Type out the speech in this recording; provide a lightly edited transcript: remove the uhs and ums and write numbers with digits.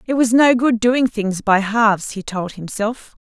It was no good doing things by halves, he told himself.